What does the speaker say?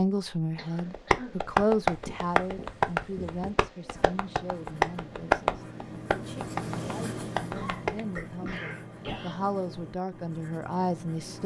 Angles from her head. Her clothes were tattered, and through the rents her skin showed in many places. Her cheeks were white and thin with hunger. The hollows were dark under her eyes, and they stood